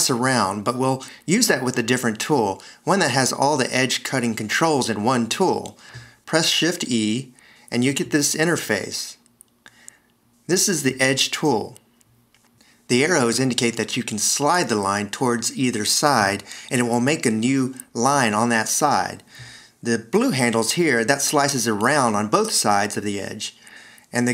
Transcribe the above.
around, but we'll use that with a different tool, one that has all the edge cutting controls in one tool. Press Shift E and you get this interface. This is the edge tool. The arrows indicate that you can slide the line towards either side and it will make a new line on that side. The blue handles here, that slices around on both sides of the edge.